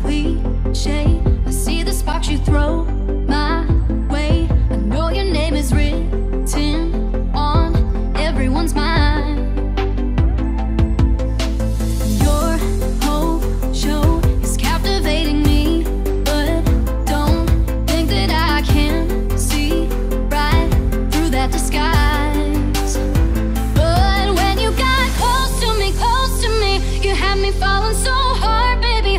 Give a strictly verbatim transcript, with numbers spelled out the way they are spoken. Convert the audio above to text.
cliche. I see the sparks you throw my way. I know your name is written on everyone's mind. Your whole show is captivating me, but don't think that I can see right through that disguise. But when you got close to me, close to me, you had me falling so hard, baby,